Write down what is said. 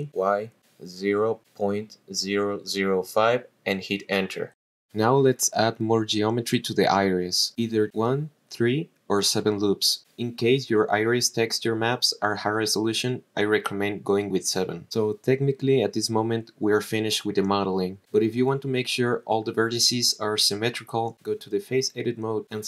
0.005 and hit enter. Now let's add more geometry to the iris, either 1, 3, or 7 loops. In case your iris texture maps are high resolution, I recommend going with 7. So technically at this moment we are finished with the modeling, but if you want to make sure all the vertices are symmetrical, go to the face edit mode and